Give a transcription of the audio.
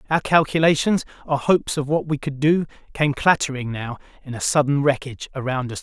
Our calculations, our hopes of what we could do, came clattering now in a sudden wreckage around us.